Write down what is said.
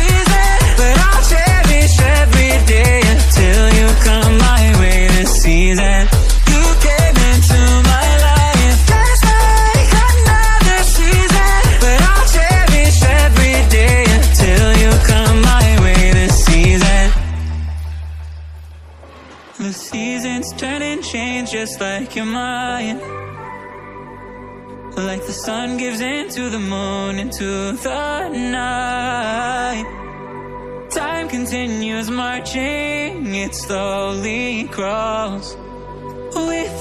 crazy, but I'll cherish every day until you come my way this season. You came into my life, just like another season, but I'll cherish every day until you come my way this season. The seasons turn and change just like your mind, like the sun gives into the moon, into the night. Time continues marching, it slowly crawls with